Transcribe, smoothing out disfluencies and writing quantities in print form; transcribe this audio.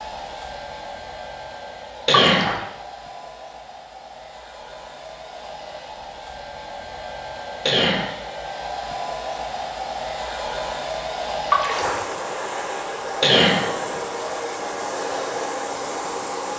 (no speech)